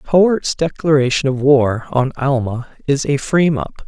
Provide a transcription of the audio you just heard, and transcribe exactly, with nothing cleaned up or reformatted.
Poart's declaration of war on Alma is a frame-up